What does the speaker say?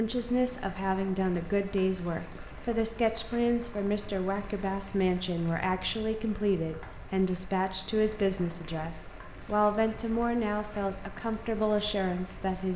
consciousness of having done a good day's work. For the sketch plans for Mr. Wackerbath's mansion were actually completed and dispatched to his business address, while Ventimore now felt a comfortable assurance that his